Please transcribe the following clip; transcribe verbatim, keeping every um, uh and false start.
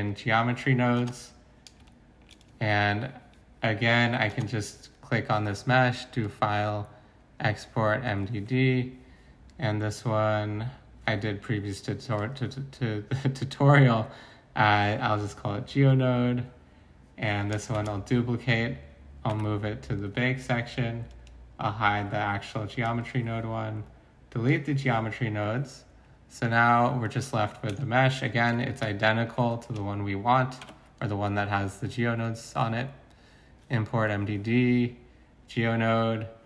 in geometry nodes. And again, I can just click on this mesh, do file, export M D D. And this one I did previous to, to, to, to the tutorial. Uh, I'll just call it GeoNode. And this one I'll duplicate. I'll move it to the bake section. I'll hide the actual geometry node one, delete the geometry nodes. So now we're just left with the mesh. Again, it's identical to the one we want, or the one that has the GeoNodes on it. Import M D D, GeoNode,